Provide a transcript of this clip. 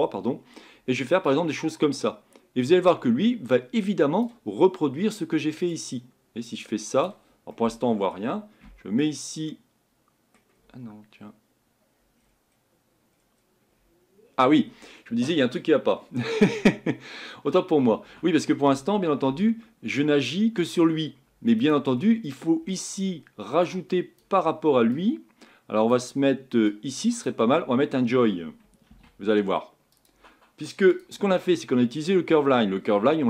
et je vais faire par exemple des choses comme ça. Et vous allez voir que lui va évidemment reproduire ce que j'ai fait ici. Et si je fais ça, alors pour l'instant on ne voit rien, je mets ici... Ah non, tiens. Ah oui, je me disais, il y a un truc qui ne va pas. Autant pour moi. Oui, parce que pour l'instant, bien entendu, je n'agis que sur lui. Mais bien entendu, il faut ici rajouter par rapport à lui. Alors on va se mettre ici, ce serait pas mal. On va mettre un joy. Vous allez voir. Puisque ce qu'on a fait, c'est qu'on a utilisé le curve line. Le curve line,